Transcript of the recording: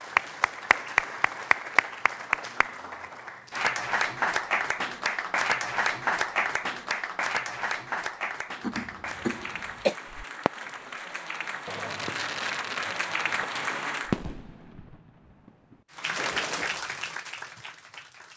(no speech)